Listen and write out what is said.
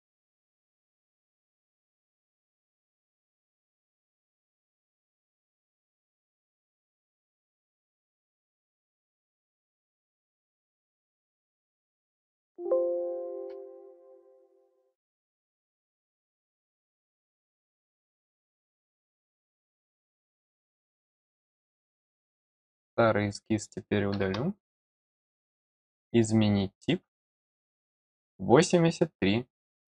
Старый эскиз теперь удалю. Изменить тип. 83.